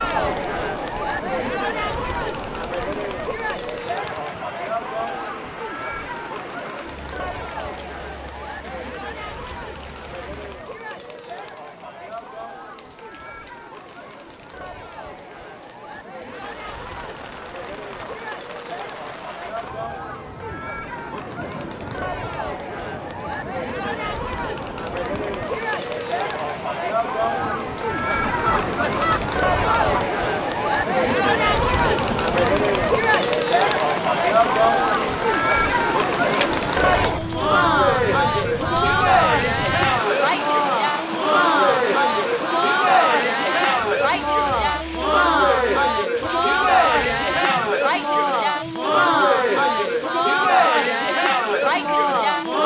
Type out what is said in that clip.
Right.